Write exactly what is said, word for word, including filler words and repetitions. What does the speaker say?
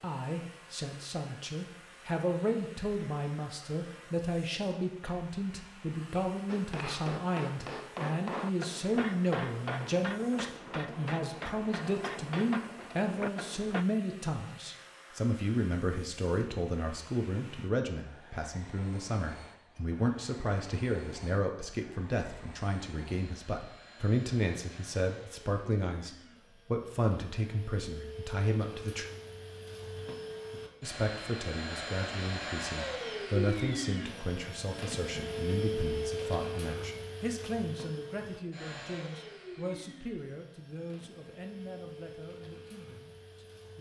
"I," said Sancho, "have already told my master that I shall be content with the government of some island, and he is so noble and generous that he has promised it to me ever so many times." Some of you remember his story told in our schoolroom to the regiment passing through in the summer, and we weren't surprised to hear of his narrow escape from death from trying to regain his butt. Turning to Nancy, he said with sparkling eyes, "What fun to take him prisoner and tie him up to the tree." Respect for Teddy was gradually increasing, though nothing seemed to quench her self-assertion and independence of thought and action. His claims and the gratitude of James were superior to those of any man of letters in the kingdom.